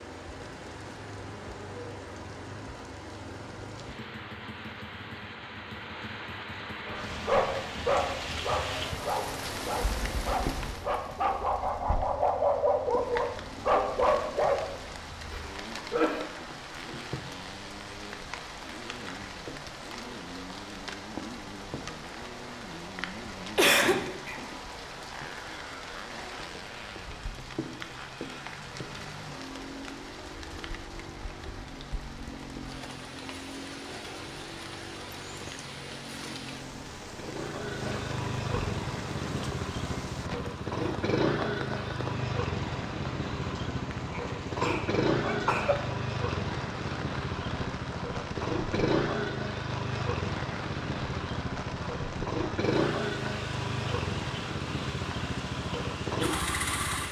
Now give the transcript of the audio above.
(no speech)